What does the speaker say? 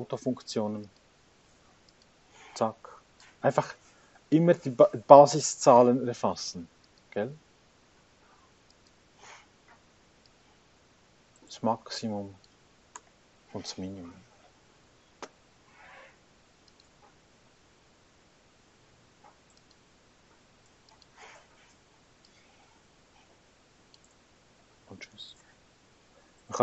Motorfunktionen. Zack. Einfach immer die Basiszahlen erfassen. Gell? Das Maximum und das Minimum. Und tschüss.